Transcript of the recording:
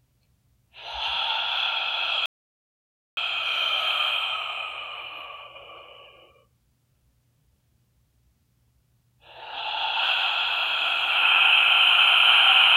(no speech)